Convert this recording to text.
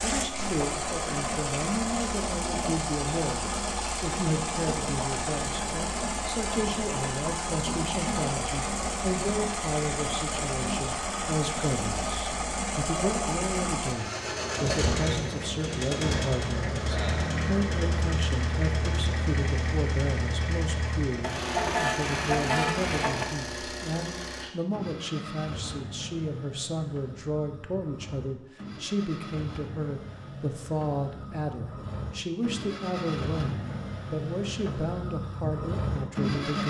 If you have cared to give your thoughts, such as your own life-costing psychology and very powerful situation as governance. If you don't know anything, with the presence of certain other arguments, and intention have executed the forbearance most cruelly, until the girl had never been beat, and the moment she fancied she and her son were drawing toward each other, she became to her the thawed adder. She wished the adder won, but was she bound to part with after another